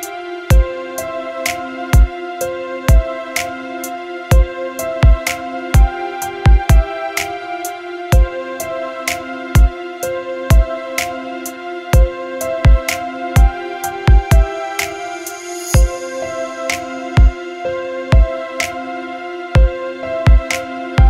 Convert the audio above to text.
(no speech)